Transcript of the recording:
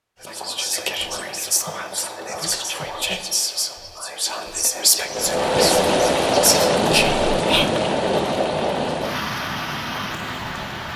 (no speech)